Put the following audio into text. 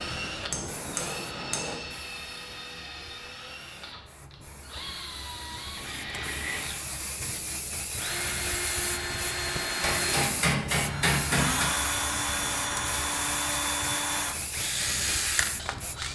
(no speech)